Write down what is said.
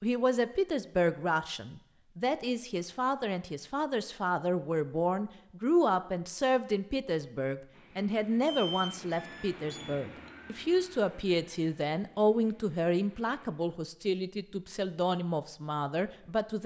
He was a Petersburg Russian. That is, his father and his father's father were born, grew up, and served in Petersburg, and had never once left Petersburg. Refused to appear till then, owing to her implacable hostility to Pseldonimov's mother, but to